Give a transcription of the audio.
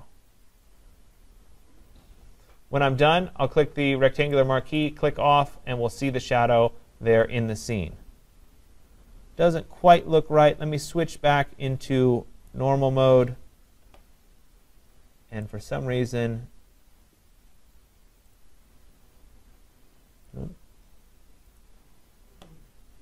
When I'm done, I'll click the rectangular marquee, click off, and we'll see the shadow there in the scene. Doesn't quite look right. Let me switch back into normal mode. And for some reason,